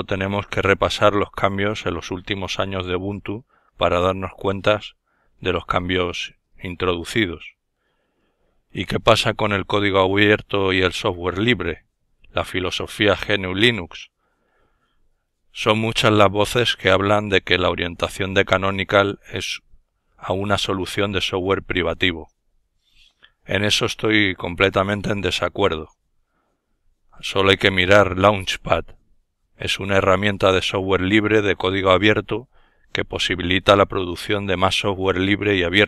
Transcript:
tenemos que repasar los cambios en los últimos años de Ubuntu para darnos cuenta de los cambios introducidos. ¿Y qué pasa con el código abierto y el software libre? La filosofía GNU Linux. Son muchas las voces que hablan de que la orientación de Canonical es a una solución de software privativo. En eso estoy completamente en desacuerdo. Solo hay que mirar Launchpad. Es una herramienta de software libre de código abierto que posibilita la producción de más software libre y abierto.